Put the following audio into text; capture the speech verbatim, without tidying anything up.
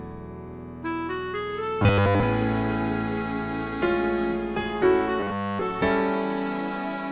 (no speech)